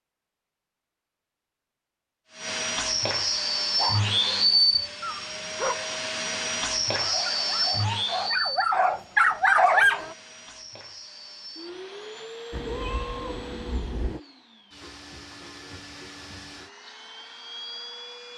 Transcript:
(no speech)